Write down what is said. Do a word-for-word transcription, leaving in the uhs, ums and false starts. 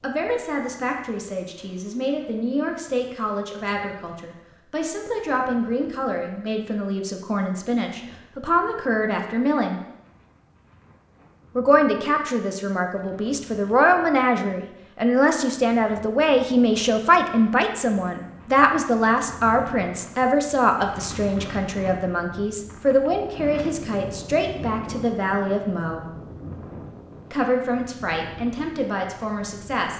A very satisfactory sage cheese is made at the New York State College of Agriculture by simply dropping green coloring, made from the leaves of corn and spinach, upon the curd after milling. We're going to capture this remarkable beast for the royal menagerie, and unless you stand out of the way, he may show fight and bite someone. That was the last our prince ever saw of the strange country of the monkeys, for the wind carried his kite straight back to the Valley of Mo. Covered from its fright and tempted by its former success,